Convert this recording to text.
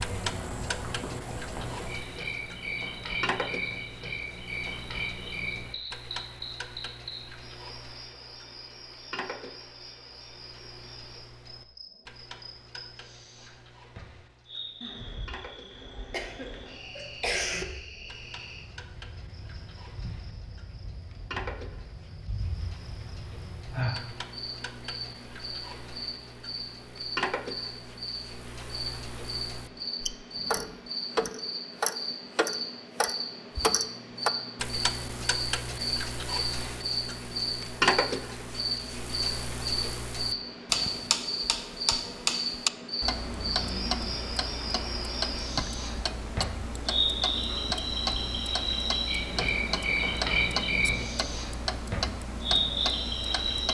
(no speech)